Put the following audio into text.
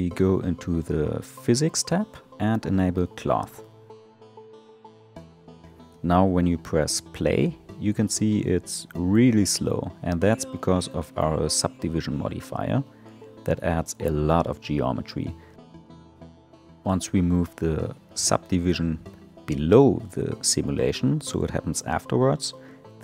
We go into the Physics tab and enable Cloth. Now when you press play, you can see it's really slow, and that's because of our subdivision modifier that adds a lot of geometry. Once we move the subdivision below the simulation, so it happens afterwards,